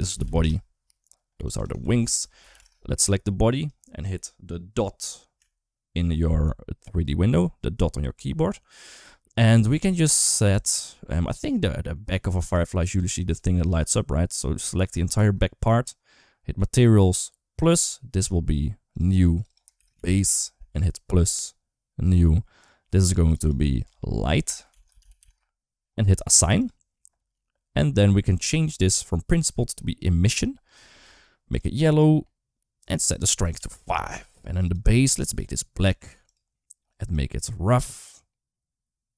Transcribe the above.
This is the body. Those are the wings. Let's select the body and hit the dot in your 3D window, the dot on your keyboard. And we can just set, I think the back of a Firefly is usually the thing that lights up, right? So select the entire back part, hit materials, plus, this will be new base, and hit plus, new. This is going to be light, and hit assign. And then we can change this from principled to be emission, make it yellow, and set the strength to 5. And then the base, let's make this black, and make it rough.